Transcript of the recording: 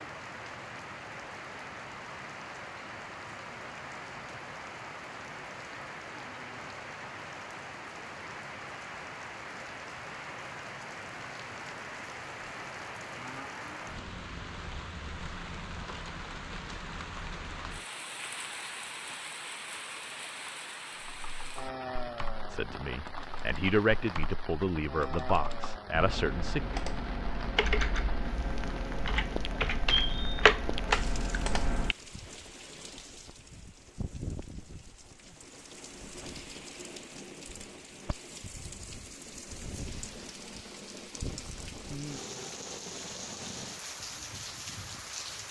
Said to me, and he directed me to pull the lever of the box at a certain signal.